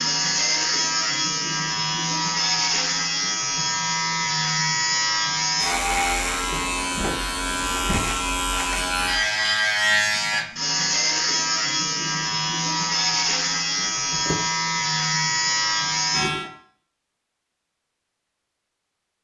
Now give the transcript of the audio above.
(no speech)